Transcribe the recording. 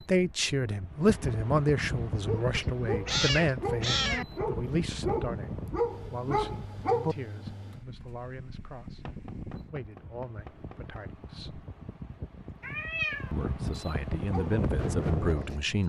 They cheered him, lifted him on their shoulders, and rushed away to demand for him the release of Darnay, while Lucy, in tears, and Mr. Lorry and Miss Cross waited all night for tidings. Society and the benefits of improved machinery.